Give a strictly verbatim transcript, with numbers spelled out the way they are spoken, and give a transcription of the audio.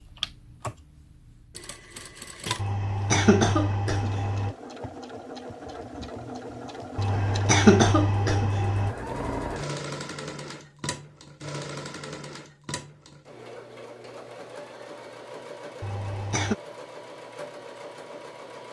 (no speech)